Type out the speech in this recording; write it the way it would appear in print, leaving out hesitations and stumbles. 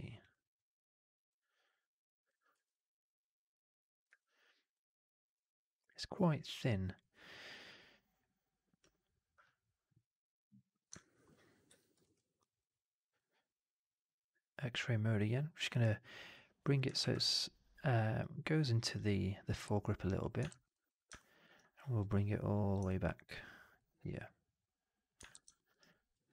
It's quite thin. X-ray mode again. I'm just going to bring it so it goes into the foregrip a little bit. And we'll bring it all the way back here.